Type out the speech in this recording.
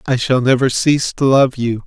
I shall never cease to love you.